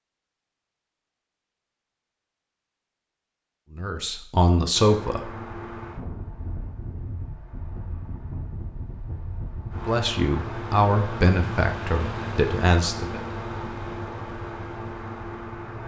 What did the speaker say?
Nurse on the sofa. Bless you, our benefactor, did Asdivin.